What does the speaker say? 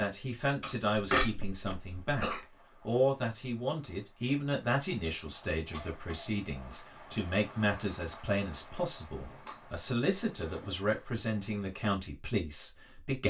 that he fancied I was keeping something back, or that he wanted, even at that initial stage of the proceedings, to make matters as plain as possible, a solicitor that was representing the county police began